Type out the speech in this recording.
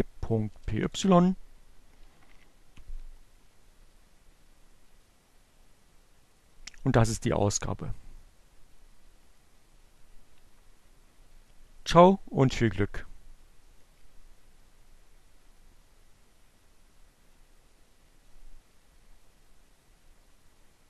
p.py. Und das ist die Ausgabe. Ciao und viel Glück!